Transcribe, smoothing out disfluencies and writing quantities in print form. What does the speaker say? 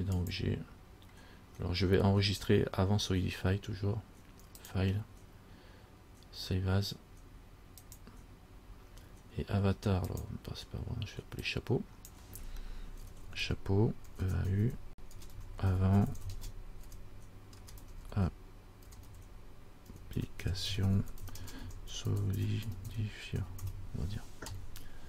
dans objet. Alors je vais enregistrer avant Solidify toujours. File, Save As. Et avatar, alors on passe par là, je vais appeler chapeau. Chapeau, EAU, avant, application, solidifier, on va dire.